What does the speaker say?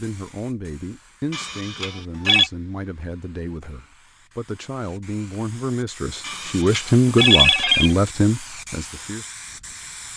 been her own baby, instinct rather than reason might have had the day with her. But the child being born of her mistress, she wished him good luck and left him, as the fierce